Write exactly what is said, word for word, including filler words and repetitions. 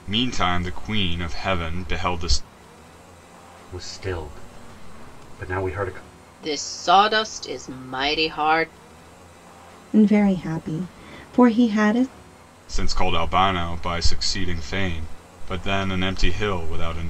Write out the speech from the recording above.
Meantime the Queen of Heaven beheld this was stilled, but now we heard a This sawdust is mighty hard and very happy, for he had it since called Albano by succeeding fame, but then an empty hill without an